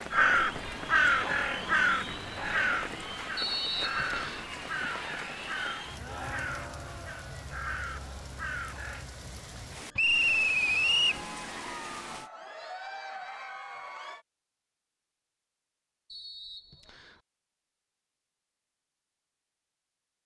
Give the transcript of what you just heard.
(no speech)